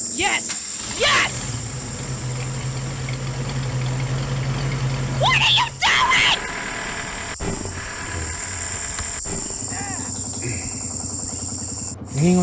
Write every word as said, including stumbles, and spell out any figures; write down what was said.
Yes! Yes! What are you doing? Hanging